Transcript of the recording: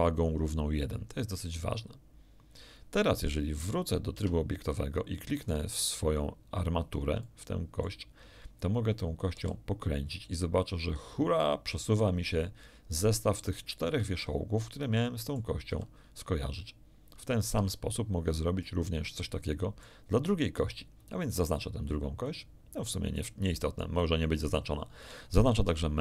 wagą równą 1. To jest dosyć ważne. Teraz, jeżeli wrócę do trybu obiektowego i kliknę w swoją armaturę, w tę kość, to mogę tą kością pokręcić i zobaczę, że hurra, przesuwa mi się zestaw tych 4 wierzchołków, które miałem z tą kością skojarzyć. W ten sam sposób mogę zrobić również coś takiego dla drugiej kości. A więc zaznaczę tę drugą kość. No w sumie nieistotne, może nie być zaznaczona. Zaznaczę także